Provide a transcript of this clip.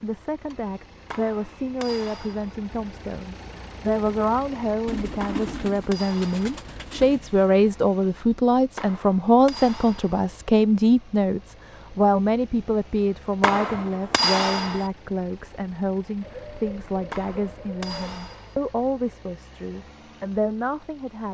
In the second act there was scenery representing tombstones. There was a round hole in the canvas to represent the moon, shades were raised over the footlights, and from horns and contrabass came deep notes, while many people appeared from right and left wearing black cloaks and holding things like daggers in their hands. So all this was true, and though nothing had happened